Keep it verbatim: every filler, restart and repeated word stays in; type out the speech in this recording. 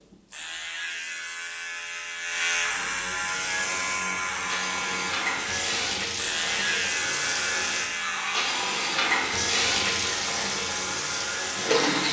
(no speech)